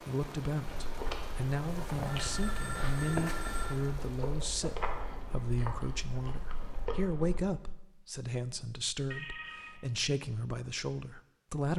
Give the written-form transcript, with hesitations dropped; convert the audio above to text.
He looked about, and now the van was sinking, and Minnie heard the low sip of the encroaching water. "Here, wake up," said Hansen, disturbed, and shaking her by the shoulder. The latter